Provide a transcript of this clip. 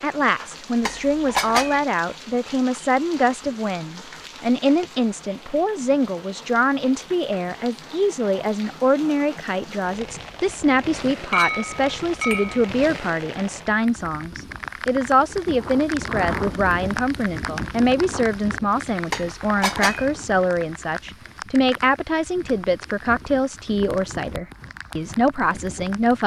At last, when the string was all let out, there came a sudden gust of wind, and in an instant poor Zingle was drawn into the air as easily as an ordinary kite draws its. This snappy sweet pot is specially suited to a beer party and stein songs. It is also the affinity spread with rye and pumpernickel, and may be served in small sandwiches or on crackers, celery, and such, to make appetizing tidbits for cocktails, tea, or cider. No processing, no